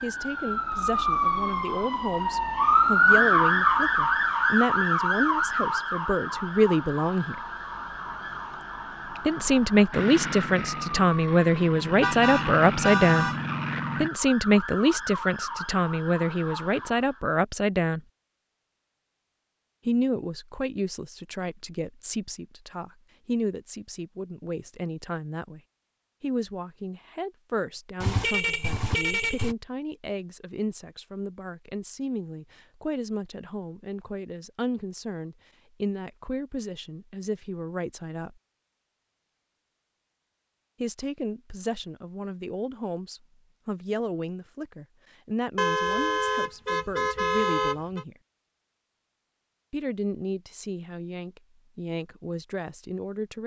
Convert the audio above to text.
He has taken possession of one of the old homes of Yellow-wing the Flicker, and that means one less house for birds who really belong here. It didn't seem to make the least difference to Tommy whether he was right side up or upside down. He knew it was quite useless to try to get Seep Seep to talk. He knew that Seep Seep wouldn't waste any time that way. He was walking head first down the trunk of that tree, picking tiny eggs of insects from the bark, and seemingly quite as much at home and quite as unconcerned in that queer position as if he were right side up. He has taken possession of one of the old homes of Yellow-wing the Flicker, and that means one less house for birds who really belong here. Peter didn't need to see how Yank was dressed in order to